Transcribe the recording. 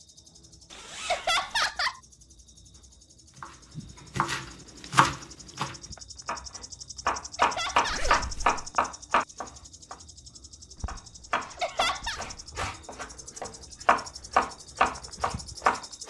(no speech)